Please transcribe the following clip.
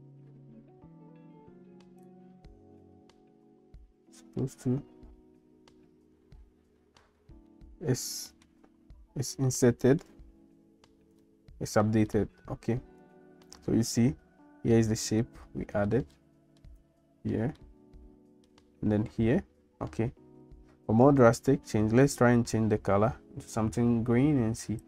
Supposed to is inserted, it's updated. Okay, so you see here is the shape we added here and then here. Okay, for more drastic change, let's try and change the color to something green and see.